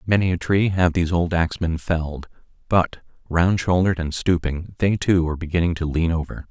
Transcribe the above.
Many a tree have these old axemen felled, but, round-shouldered and stooping, they too are beginning to lean over.